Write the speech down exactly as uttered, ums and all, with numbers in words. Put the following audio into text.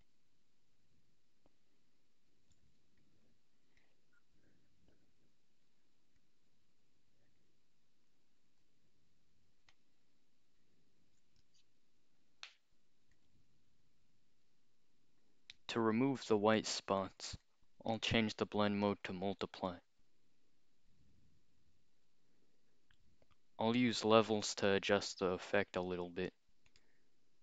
To remove the white spots, I'll change the blend mode to multiply. I'll use levels to adjust the effect a little bit.